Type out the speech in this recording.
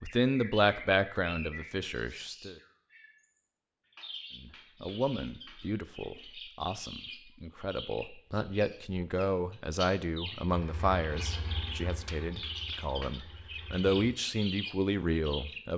Within the black background of the fissure stood a woman, beautiful, awesome, incredible. Not yet can you go, as I do, among the fires, she hesitated to call them, and though each seemed equally real,